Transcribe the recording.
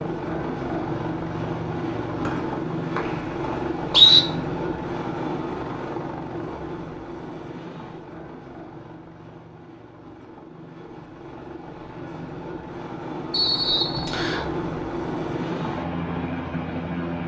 (no speech)